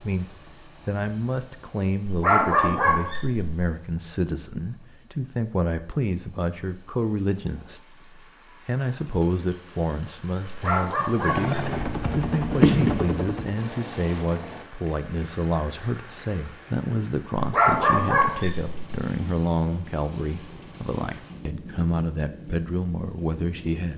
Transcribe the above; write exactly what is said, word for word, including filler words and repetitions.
me that I must claim the liberty of a free American citizen to think what I please about your co-religionists. And I suppose that Florence must have liberty to think what she pleases and to say what politeness allows her to say. That was the cross that she had to take up during her long Calvary of a life. Had come out of that bedroom, or whether she had